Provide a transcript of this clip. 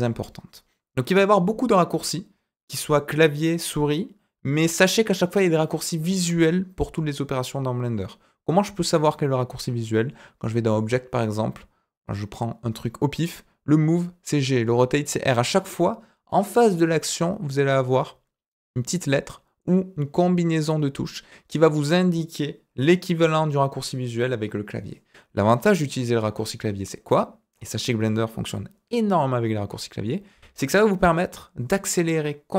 importante. Donc il va y avoir beaucoup de raccourcis, qu'ils soient clavier, souris, mais sachez qu'à chaque fois il y a des raccourcis visuels pour toutes les opérations dans Blender. Comment je peux savoir quel est le raccourci visuel? Quand je vais dans Object par exemple, je prends un truc au pif, le Move c'est G, le Rotate c'est R. À chaque fois, en face de l'action, vous allez avoir une petite lettre ou une combinaison de touches qui va vous indiquer l'équivalent du raccourci visuel avec le clavier. L'avantage d'utiliser le raccourci clavier, c'est quoi? Et sachez que Blender fonctionne énormément avec les raccourcis clavier, c'est que ça va vous permettre d'accélérer